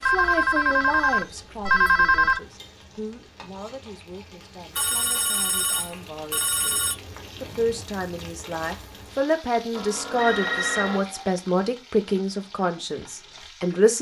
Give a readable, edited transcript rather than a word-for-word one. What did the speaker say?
"Fly for your lives!" cried Henry Waters, who, now that his work was done, flung aside his iron bar and said, for the first time in his life, Philip hadn't discarded the somewhat spasmodic prickings of conscience, and listened